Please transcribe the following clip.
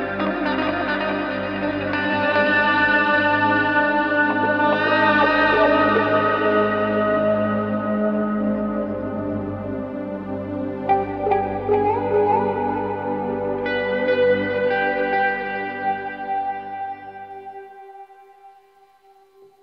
(no speech)